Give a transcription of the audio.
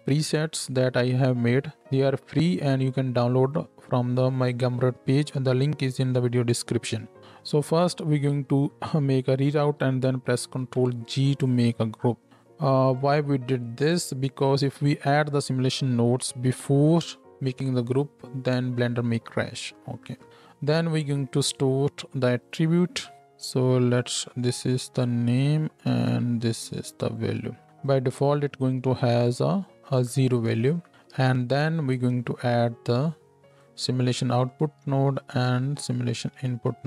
presets that I have made. They are free and you can download from my Gumroad page, and the link is in the video description. So first we're going to make a reroute and then press Ctrl G to make a group. Why we did this? Because if we add the simulation nodes before making the group, then Blender may crash. Okay, then we're going to store the attribute. So this is the name and this is the value. By default it's going to has a 0 value, and then we're going to add the simulation output node and simulation input